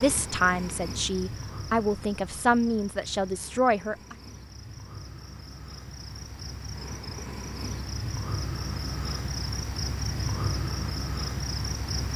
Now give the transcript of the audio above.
This time, said she, I will think of some means that shall destroy her.